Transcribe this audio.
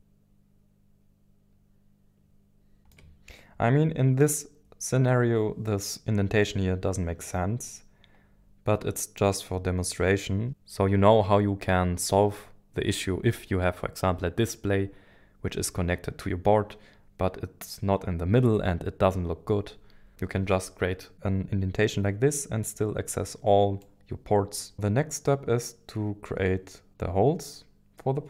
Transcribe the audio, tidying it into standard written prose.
I mean, in this scenario, this indentation here doesn't make sense, but it's just for demonstration. So you know how you can solve the issue if you have, for example, a display which is connected to your board, but it's not in the middle and it doesn't look good. You can just create an indentation like this and still access all your ports. The next step is to create the holes for the